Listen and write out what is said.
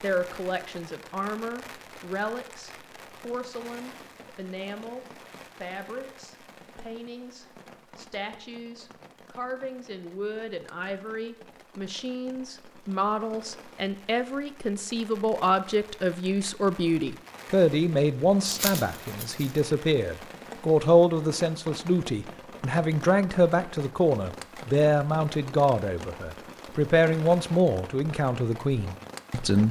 There are collections of armor, relics, porcelain, enamel, fabrics, paintings, statues, carvings in wood and ivory, machines, models, and every conceivable object of use or beauty. Purdy made one stab at him as he disappeared, caught hold of the senseless Lootie, and having dragged her back to the corner, there mounted guard over her, preparing once more to encounter the Queen.